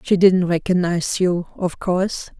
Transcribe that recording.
She didn't recognize you, of course.